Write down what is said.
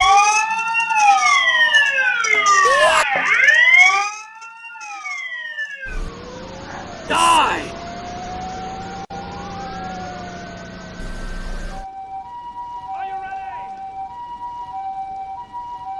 Die!